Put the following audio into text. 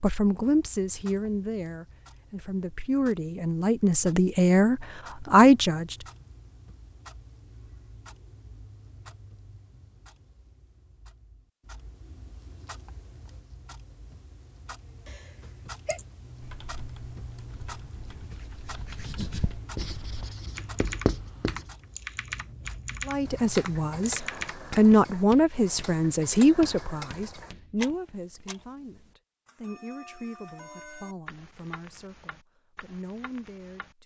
but from glimpses here and there, and from the purity and lightness of the air, I judged light as it was, and not one of his friends, as he was apprised, knew of his confinement. Something irretrievable had fallen from our circle, but no one dared to